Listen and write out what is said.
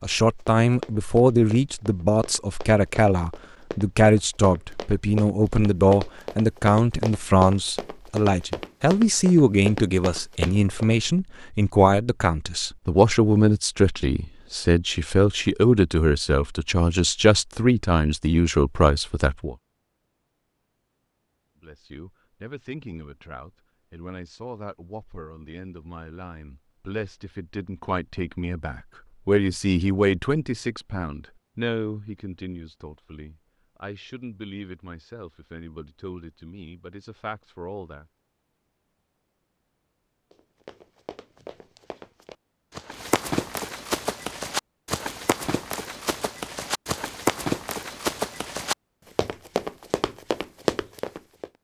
A short time before they reached the baths of Caracalla, the carriage stopped. Peppino opened the door and the Count and Franz alighted. "Shall we see you again to give us any information?" inquired the Countess. The washerwoman at Stretchley said she felt she owed it to herself to charge us just 3 times the usual price for that watch. Bless you, never thinking of a trout, and when I saw that whopper on the end of my line, blessed if it didn't quite take me aback. Well, you see, he weighed 26 pound. No, he continues thoughtfully, I shouldn't believe it myself if anybody told it to me, but it's a fact for all that.